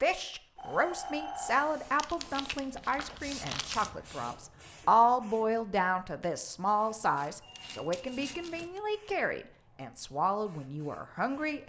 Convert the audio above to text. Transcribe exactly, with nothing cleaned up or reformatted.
fish, roast meat, salad, apple dumplings, ice cream, and chocolate drops, all boiled down to this small size so it can be conveniently carried and swallowed when you are hungry